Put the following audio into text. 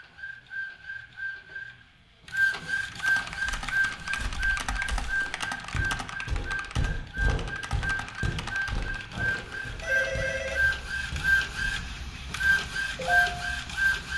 (no speech)